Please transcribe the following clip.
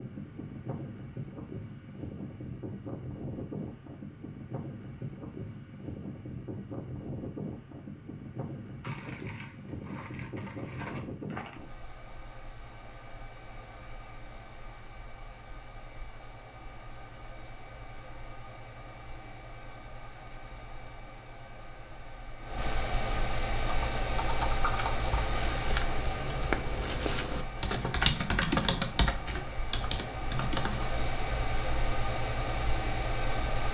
(no speech)